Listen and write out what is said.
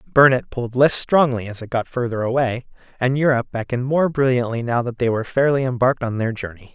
Burnett pulled less strongly as it got further away, and Europe beckoned more brilliantly now that they were fairly embarked on their journey.